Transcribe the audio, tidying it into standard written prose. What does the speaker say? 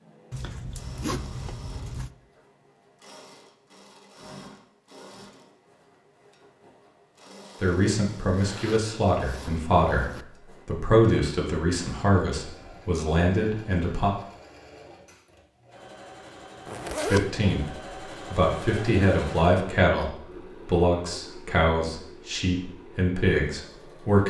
Their recent promiscuous slaughter and fodder, the produce of the recent harvest, was landed and deposited. 15. About 50 head of live cattle, bullocks, cows, sheep, and pigs, were